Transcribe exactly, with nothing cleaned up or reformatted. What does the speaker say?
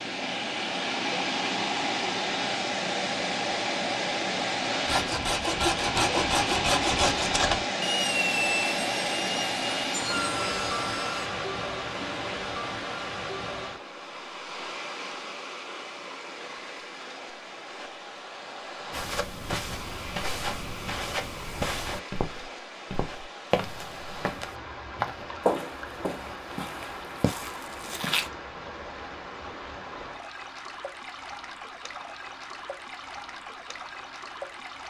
(no speech)